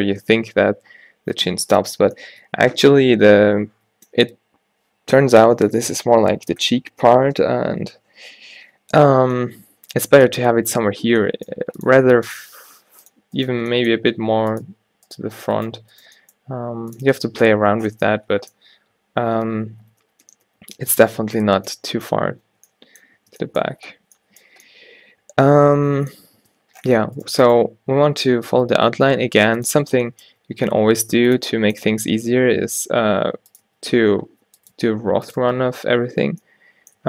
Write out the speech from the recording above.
you think that the chin stops, but actually it turns out that this is more like the cheek part, and it's better to have it somewhere here, rather even maybe a bit more to the front. You have to play around with that, but it's definitely not too far to the back. Yeah, so we want to follow the outline. Again, something you can always do to make things easier is to do a rough run of everything.